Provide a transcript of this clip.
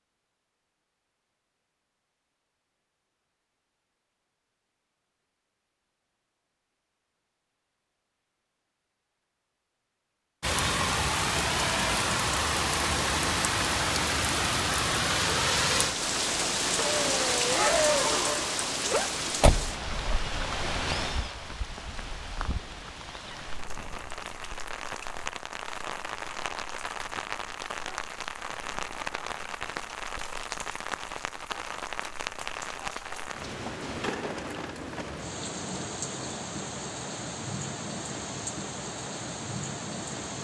(no speech)